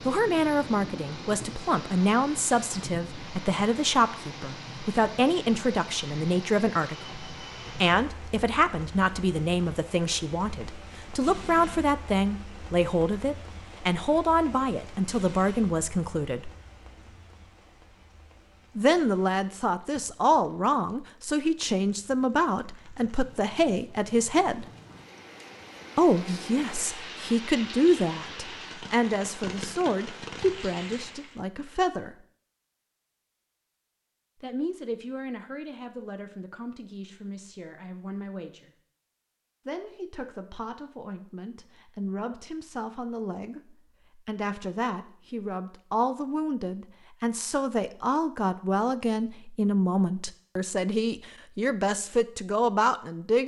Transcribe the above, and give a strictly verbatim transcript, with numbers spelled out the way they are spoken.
So her manner of marketing was to plump a noun substantive at the head of the shopkeeper without any introduction in the nature of an article, and, if it happened not to be the name of the thing she wanted, to look round for that thing, lay hold of it, and hold on by it until the bargain was concluded. Then the lad thought this all wrong, so he changed them about and put the hay at his head. Oh, yes, he could do that, and as for the sword, he brandished it like a feather. That means that if you are in a hurry to have the letter from the Comte de Guiche for Monsieur, I have won my wager. Then he took the pot of ointment and rubbed himself on the leg, and after that he rubbed all the wounded, and so they all got well again in a moment. Said he, "You're best fit to go about and dig